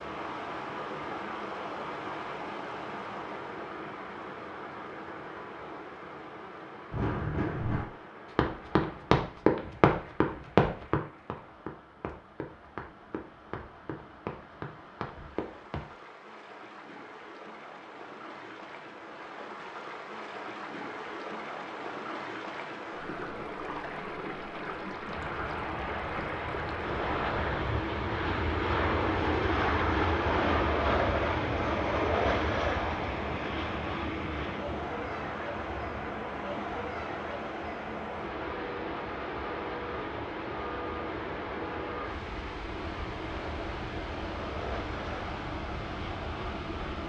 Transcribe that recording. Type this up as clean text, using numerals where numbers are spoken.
(no speech)